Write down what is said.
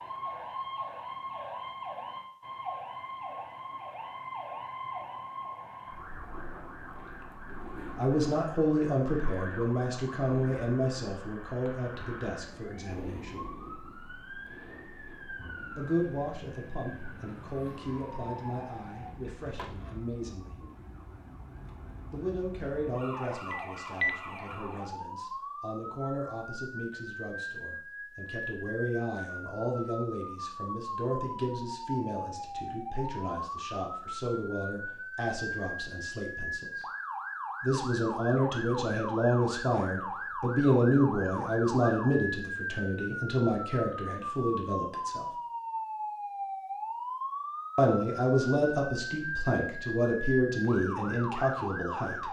I was not wholly unprepared when Master Conway and myself were called out to the desk for examination. A good wash at the pump and a cold key applied to my eye refreshed me amazingly. The widow carried on a dressmaking establishment at her residence on the corner opposite Meeks's drugstore, and kept a wary eye on all the young ladies from Miss Dorothy Gibbs's Female Institute who patronized the shop for soda water, acid drops, and slate pencils. This was an honor to which I had long aspired, but being a new boy, I was not admitted to the fraternity until my character had fully developed itself. Finally, I was led up a steep plank to what appeared to me an incalculable height.